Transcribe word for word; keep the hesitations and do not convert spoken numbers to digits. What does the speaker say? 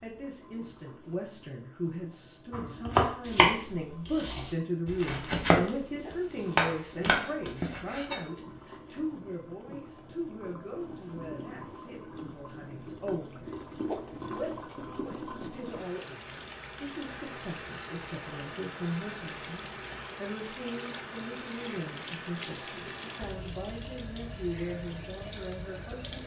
At this instant Western, who had stood some time listening, burst into the room, and with his hunting voice and phrase cried out, "To her, boy, to her, go to her, that's it, little Hunnings, oh that's it. Well, well, is it all over?" Missus Fitzpatrick was separated from her husband, and retained the little remains of her sister, to find by his nephew where his daughter and her husband